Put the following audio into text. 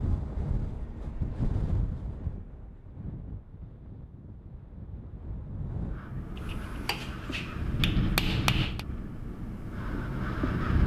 (no speech)